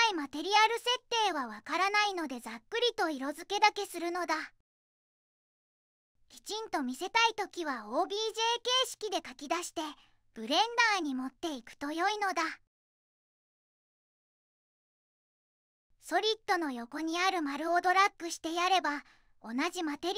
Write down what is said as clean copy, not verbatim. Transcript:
いマテリアル設定はわからないのでざっくりと色付けだけするのだ。きちんと見せたいときは OBJ 形式で書き出してブレンダーに持っていくと良いのだ。ソリッドの横にある丸をドラッグしてやれば同じマテリ